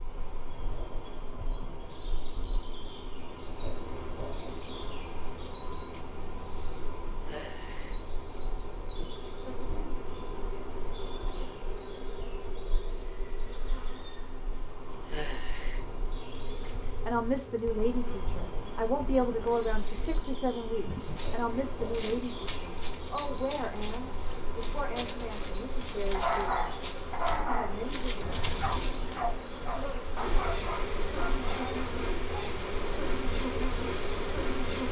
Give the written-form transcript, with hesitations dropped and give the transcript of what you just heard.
And I'll miss the new lady teacher. I won't be able to go around for 6 or 7 weeks, and I'll miss the new lady teacher. Oh, where, Anne? Before Anne can answer, this is very sweet.